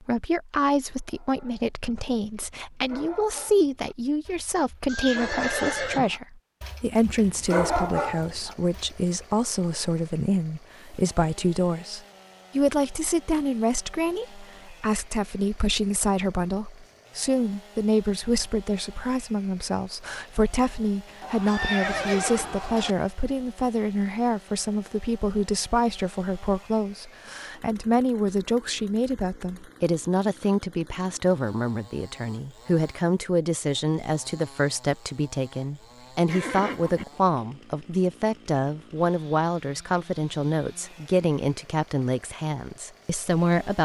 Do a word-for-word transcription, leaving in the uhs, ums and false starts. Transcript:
Rub your eyes with the ointment it contains, and you will see that you yourself contain a priceless treasure. The entrance to this public house, which is also a sort of an inn, is by two doors. You would like to sit down and rest, Granny? Asked Tephany, pushing aside her bundle. Soon, the neighbors whispered their surprise among themselves, for Tephany had not been able to resist the pleasure of putting the feather in her hair for some of the people who despised her for her poor clothes, and many were the jokes she made about them. It is not a thing to be passed over, murmured the attorney, who had come to a decision as to the first step to be taken, and he thought with a qualm of the effect of one of Wilder's confidential notes getting into Captain Lake's hands. Somewhere about